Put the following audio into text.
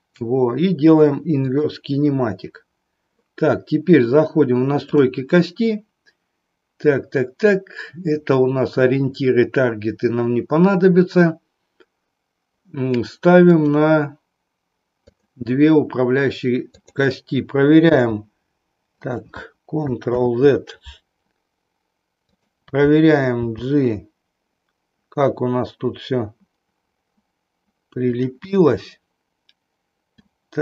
Вот, и делаем Inverse Kinematic. Так, теперь заходим в настройки кости. Так. Это у нас ориентиры, таргеты нам не понадобятся. Ставим на 2 управляющие кости. Проверяем. Так, Ctrl-Z. Проверяем G. Как у нас тут все прилепилось.